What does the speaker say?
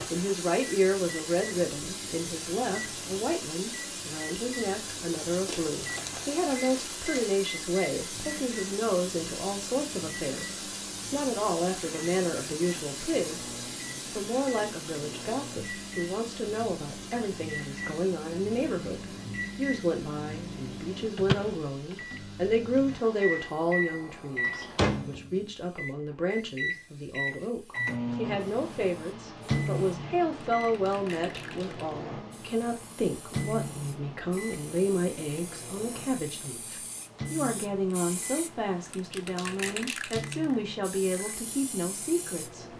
In his right ear was a red ribbon, in his left a white one, round his neck another of blue. He had a most pertinacious way of poking his nose into all sorts of affairs, not at all after the manner of the usual pig, but more like a village gossip who wants to know about everything that is going on in the neighborhood. Years went by, and the beeches went on growing, and they grew till they were tall young trees, which reached up among the branches of the old oak. He had no favorites, but was hail fellow well met with all. Cannot think what made me come and lay my eggs on the cabbage leaf. You are getting on so fast, Mr. Delamain, that soon we shall be able to keep no secrets.